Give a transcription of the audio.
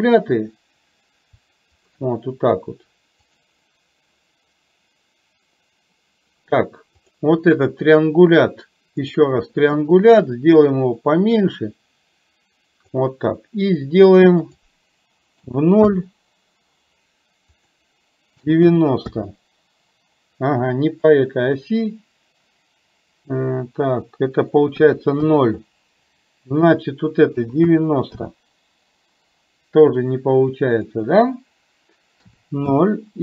Вот так вот. Так, вот этот триангулят, еще раз триангулят, сделаем его поменьше. Вот так. И сделаем в 0,90. Ага, не по этой оси. Так, это получается 0. Значит, вот это 90. Тоже не получается, да? 0.